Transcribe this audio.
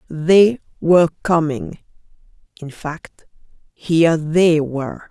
They were coming. In fact, here they were.